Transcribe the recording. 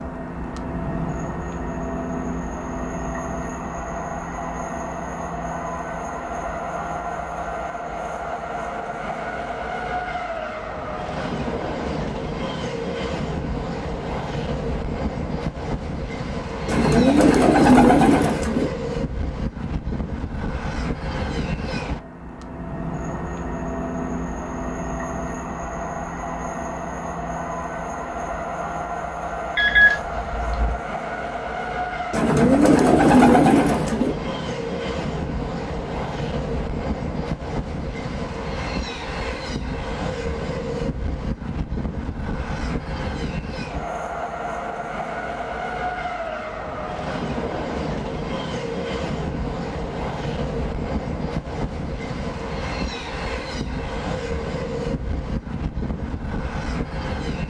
(no speech)